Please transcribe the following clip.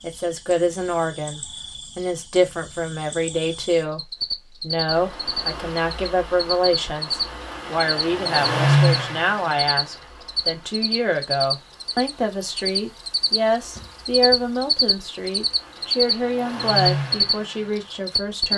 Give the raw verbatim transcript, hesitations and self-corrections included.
It's as good as an organ, and is different from every day too. No, I cannot give up Revelations. Why are we to have more church now, I ask, than two year ago? Length of a street, yes, the air of a Milton Street, cheered her young blood before she reached her first term.